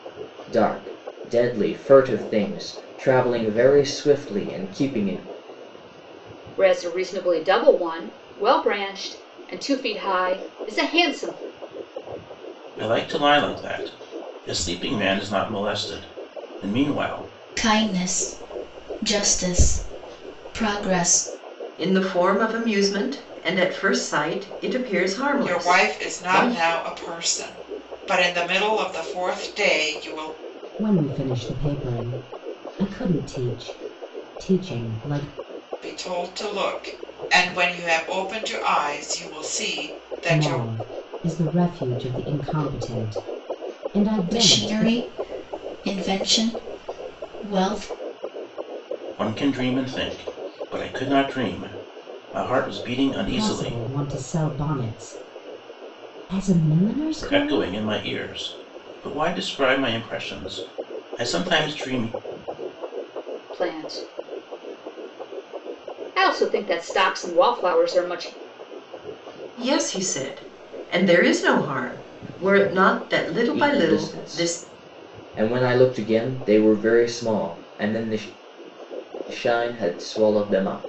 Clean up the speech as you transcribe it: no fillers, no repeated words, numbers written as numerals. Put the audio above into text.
Dark, deadly, furtive things, traveling very swiftly and keeping it. Whereas a reasonably double one, well-branched, and 2 feet high, is a handsome. I like to lie like that. A sleeping man is not molested. And meanwhile, kindness, justice, progress. In the form of amusement, and at first sight, it appears harmless. Your wife is not now a person, but in the middle of the 4th day you will... When we finished the papering, I couldn't teach. Teaching, like... be told to look, and when you have opened your eyes, you will see that your... is the refuge of the incompetent. And I've machinery, invention, wealth. One can dream and think, but I could not dream. My heart was beating uneasily. I want to sell bonnets. As a milliner's girl? Echoing in my ears. But why describe my impressions? I sometimes dream... Plants. I also think that stocks and wallflowers are much... Yes, he said. And there is no harm, were it not that little by little this... And when I looked again, they were very small, and then the shine had swallowed them up.